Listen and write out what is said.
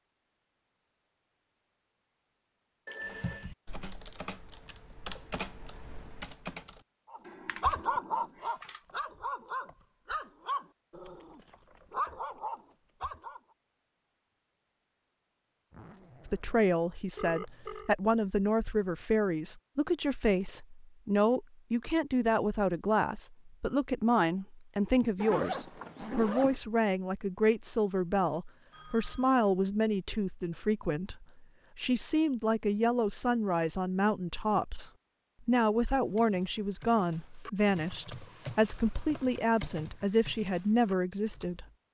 The trail, he said, at one of the North River ferries. Look at your face. No, you can't do that without a glass, but look at mine, and think of yours. Her voice rang like a great silver bell. Her smile was many-toothed and frequent. She seemed like a yellow sunrise on mountain tops. Now, without warning, she was gone, vanished, as completely absent as if she had never existed.